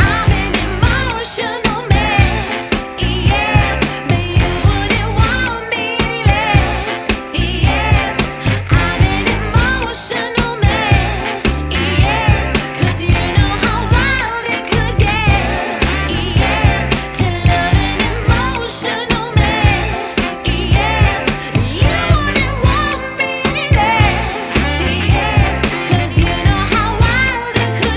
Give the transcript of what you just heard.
(no speech)